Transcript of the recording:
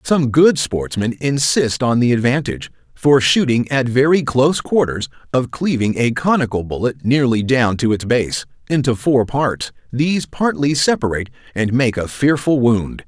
Some good sportsmen insist on the advantage for shooting at very close quarters of cleaving a conical bullet nearly down to its base into 4 parts. These partly separate and make a fearful wound.